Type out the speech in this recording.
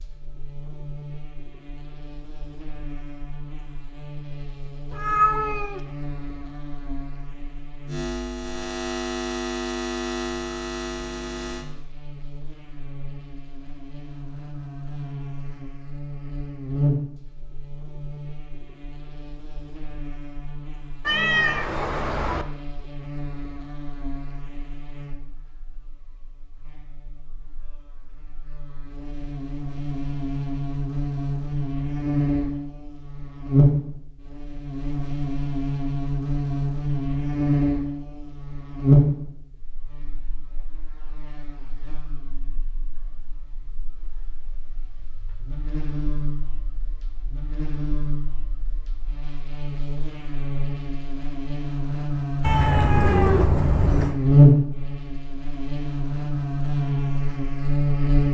(no speech)